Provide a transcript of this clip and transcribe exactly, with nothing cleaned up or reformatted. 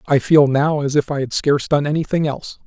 I feel now as if I had scarce done anything else.